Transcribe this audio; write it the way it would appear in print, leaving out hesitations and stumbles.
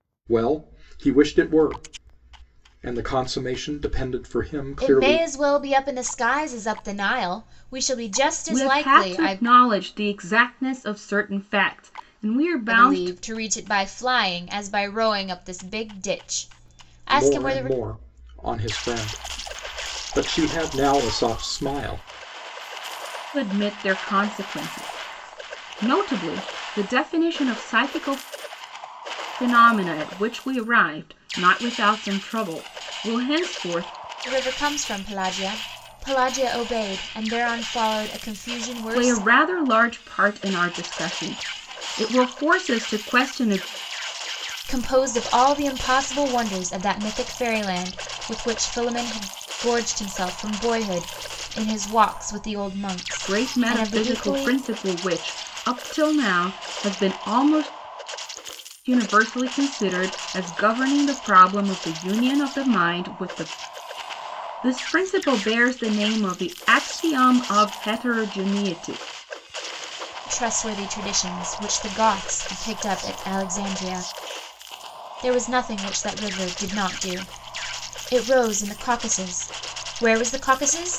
Well, he wished it were. And the consummation depended for him clearly. It may as well be up in the skies as up the Nile. We shall be just as likely. We have to acknowledge the exactness of certain facts, and we are bound to reach it by flying as by rowing up this big ditch. Ask him where more on his friend. But she had now a soft smile. Admit their consequences. Notably, the definition of psychical phenomena at which we arrived, not without some trouble, will henceforth... The river comes from Pelagia. Pelagia obeyed, and thereon followed a confusion worse... play a rather large part in our discussion. It will force us to question it... composed of all the impossible wonders of that mythic fairyland with which Philemon had gorged himself from boyhood in his walks with the old monks. Great metaphysical principle which, up till now, has been almost universally considered as governing the problem of the union of the mind with the... This principle bears the name of the axiom of heterogeneity. Trustworthy traditions which the Goths had picked up at Alexandria. There was nothing which that river did not do. It rose in the Caucasus. Where was the Caucasus?